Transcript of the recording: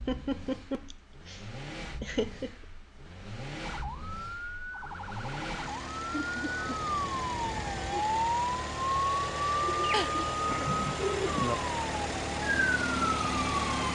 (no speech)